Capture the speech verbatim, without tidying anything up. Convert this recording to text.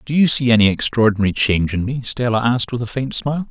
"Do you see any extraordinary change in me?" Stella asked with a faint smile.